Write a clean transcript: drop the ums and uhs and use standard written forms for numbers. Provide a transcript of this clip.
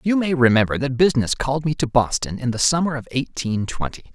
You may remember that business called me to Boston in the summer of 1820.